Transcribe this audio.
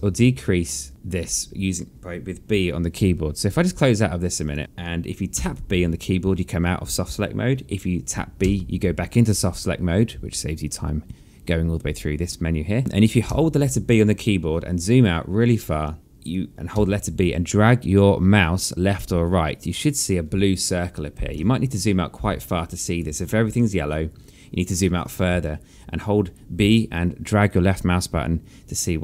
or decrease this with B on the keyboard. So if I just close out of this a minute, and if you tap B on the keyboard, you come out of soft select mode. If you tap B, you go back into soft select mode, which saves you time going all the way through this menu here. And if you hold the letter B on the keyboard and zoom out really far, and hold the letter B and drag your mouse left or right, you should see a blue circle appear. You might need to zoom out quite far to see this. If everything's yellow, you need to zoom out further and hold B and drag your left mouse button to see